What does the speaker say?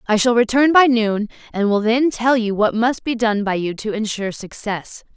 I shall return by noon and will then tell you what must be done by you to ensure success.